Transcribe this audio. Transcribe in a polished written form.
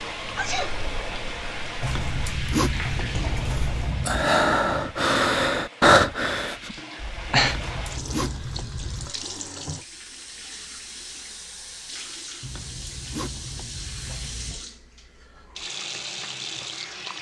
(no speech)